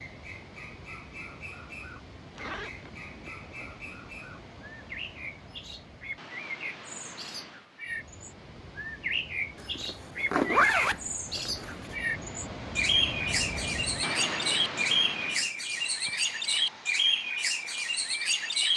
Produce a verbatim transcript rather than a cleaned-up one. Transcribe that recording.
(no speech)